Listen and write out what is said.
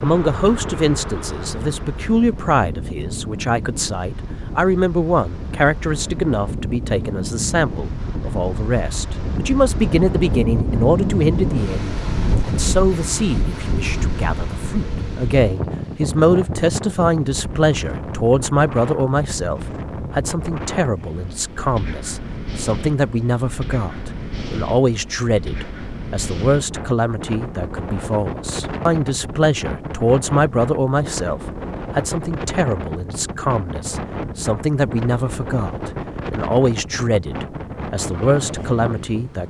Among a host of instances of this peculiar pride of his which I could cite, I remember one, characteristic enough to be taken as the sample of all the rest. But you must begin at the beginning in order to hinder the end, and sow the seed if you wish to gather the fruit. Again, his mode of testifying displeasure towards my brother or myself had something terrible in its calmness, something that we never forgot, and always dreaded as the worst calamity that could befall us. My displeasure towards my brother or myself had something terrible in its calmness, something that we never forgot, and always dreaded as the worst calamity that